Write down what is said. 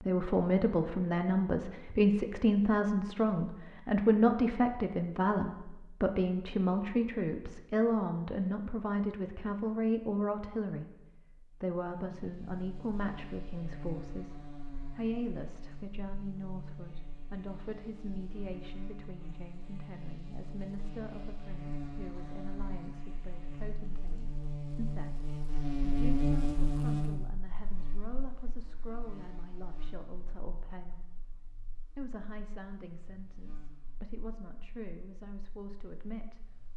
They were formidable from their numbers, being 16,000 strong, and were not defective in valour, but being tumultuary troops, ill-armed and not provided with cavalry or artillery. They were but an unequal match for the king's forces. Hyallus took a journey northward, and offered his mediation between James and Henry as minister of a prince who was in alliance with both potentates, and said, "The universe will crumble and the heavens roll up as a scroll ere my love shall alter or pale." It was a high-sounding sentence, but it was not true, as I was forced to admit.